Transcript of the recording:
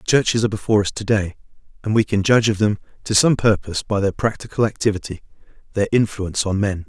Churches are before us today, and we can judge of them to some purpose by their practical activity, their influence on men.